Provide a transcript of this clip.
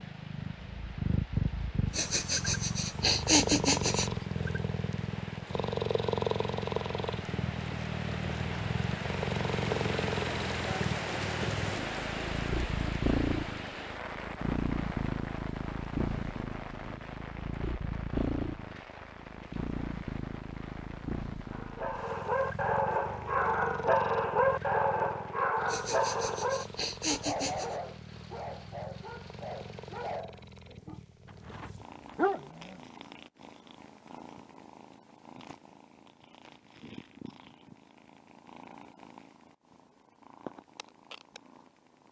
(no speech)